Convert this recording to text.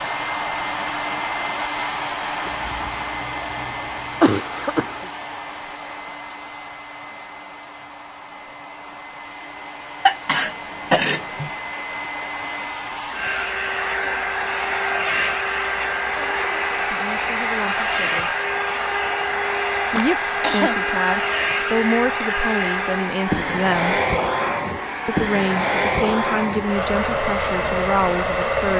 "Yep," answered Tad, though more to the pony than in answer to them. He hit the rein, at the same time giving a gentle pressure to the rowels of his spurs.